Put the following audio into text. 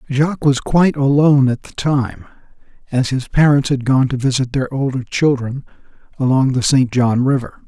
Jacques was quite alone at the time, as his parents had gone to visit their older children along the St. John River.